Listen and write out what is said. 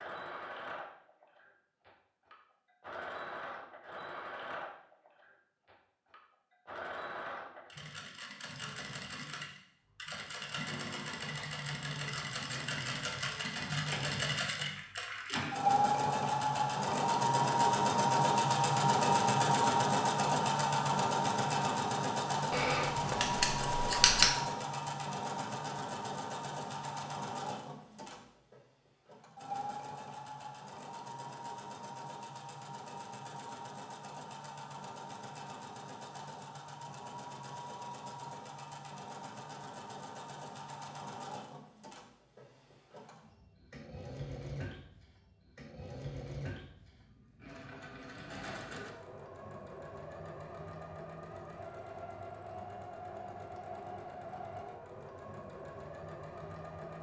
(no speech)